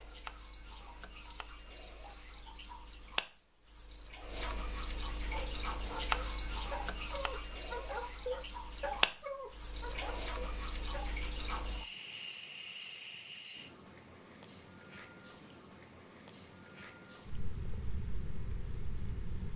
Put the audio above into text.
(no speech)